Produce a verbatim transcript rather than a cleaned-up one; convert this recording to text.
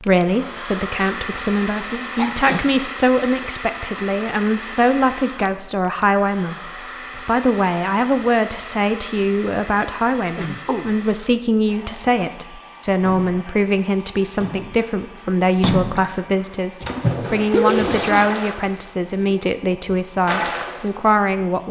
"Really?" said the Count with some embarrassment. "You attack me so unexpectedly, and so like a ghost or a highwayman. By the way, I have a word to say to you about highwaymen, and was seeking you to say it," Sir Norman, proving him to be something different from their usual class of visitors, bringing one of the drowsy apprentices immediately to his side, inquiring what